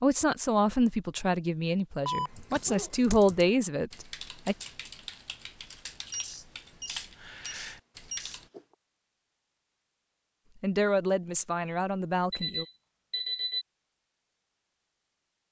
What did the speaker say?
Oh, it's not so often that people try to give me any pleasure, much less 2 whole days of it. And Durward led Miss Viner out on the balcony.